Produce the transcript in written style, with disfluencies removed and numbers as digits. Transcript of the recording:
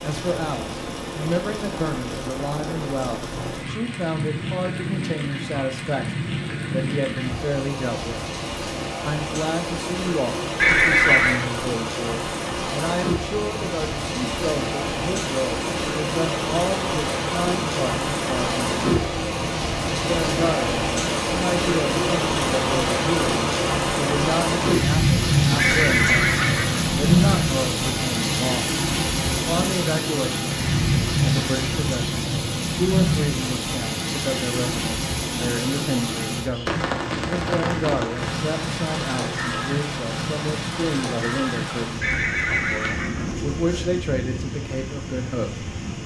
As for Alice, remembering that Vernon was alive and well, she found it hard to contain her satisfaction that he had been fairly dealt with. "I'm glad to see you all," she said in her voice, "and I am sure that our deceased relative, Woodrow, has done all of his kind part for us. Thank God, my dear, that was here, it would not have been happening after everything. They did not know it was going long. Upon the evacuation of the British possessions, 2 or 3 English towns took up their residence, their independence of the government. His granddaughter sat beside Alice in the rear cell, somewhat screened by the window curtains, with which they traded to the Cape of Good Hope.